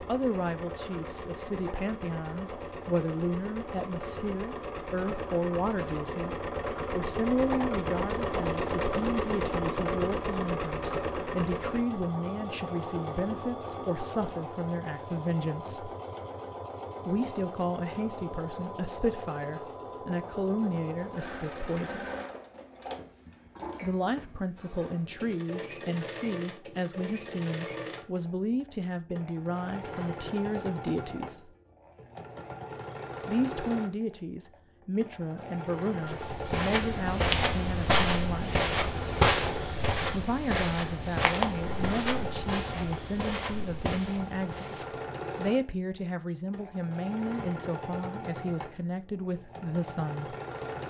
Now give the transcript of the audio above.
Other rival chiefs of city pantheons, whether lunar, atmospheric, earth, or water deities, were similarly regarded as supreme deities who ruled the universe and decreed when man should receive benefits or suffer from their acts of vengeance. We still call a hasty person a spitfire, and a calumniator a spit poison. The life principle in trees and sea, as we have seen, was believed to have been derived from the tears of deities. These twin deities, Mitra and Varuna, measured out the span of human life. The fire gods of Babylonia never achieved the ascendancy of the Indian Agni. They appear to have resembled him mainly insofar as he was connected with the sun.